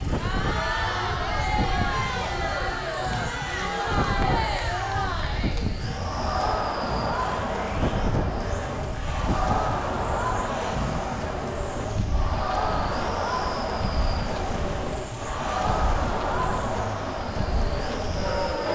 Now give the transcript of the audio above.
(no speech)